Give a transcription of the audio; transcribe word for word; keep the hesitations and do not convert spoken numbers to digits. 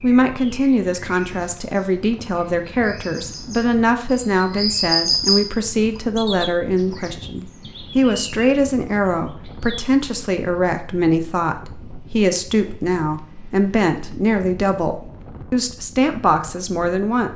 We might continue this contrast to every detail of their characters, but enough has now been said, and we proceed to the letter in question. He was straight as an arrow, pretentiously erect, many thought. He is stooped now, and bent nearly double. Used stamp boxes more than once.